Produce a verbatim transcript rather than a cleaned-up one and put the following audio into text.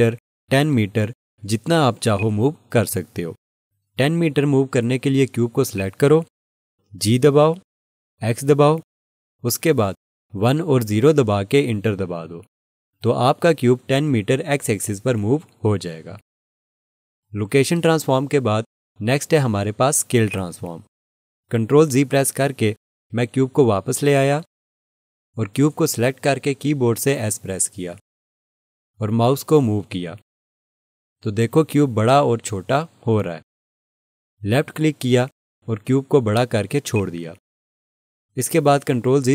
Metre, ten metre, जितना आप चाहो मूव कर सकते हो। टेन मीटर मूव करने के लिए क्यूब को सिलेक्ट करो, जी दबाओ, एक्स दबाओ, उसके बाद वन और ज़ीरो दबा के इंटर दबा दो तो आपका cube ten metre x axis पर मूव हो जाएगा। लोकेशन ट्रांसफॉर्म के बाद नेक्स्ट है हमारे पास स्केल ट्रांसफॉर्म। कंट्रोल जी प्रेस करके मैं क्यूब को वापस ले आया और क्यूब को सिलेक्ट करके कीबोर्ड से एस प्रेस किया और माउस को मूव किया तो देखो क्यूब बड़ा और छोटा हो रहा है। लेफ्ट क्लिक किया और क्यूब को बड़ा करके छोड़ दिया। इसके बाद कंट्रोल जी